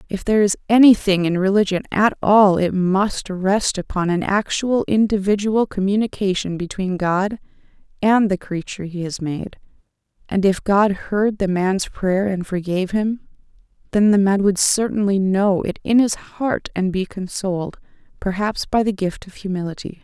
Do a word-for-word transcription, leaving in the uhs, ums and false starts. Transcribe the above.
If there is anything in religion at all, it must rest upon an actual individual communication between God and the creature he has made. And if God heard the man's prayer and forgave him, then the man would certainly know it in his heart and be consoled, perhaps by the gift of humility.